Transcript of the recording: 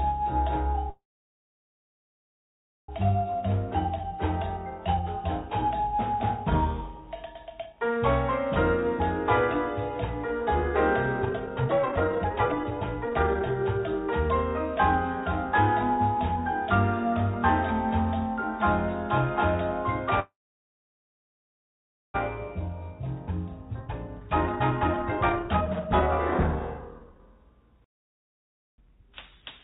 (no speech)